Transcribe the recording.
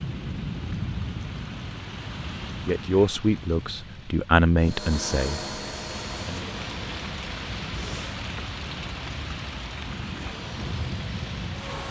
Yet your sweet looks do animate and save.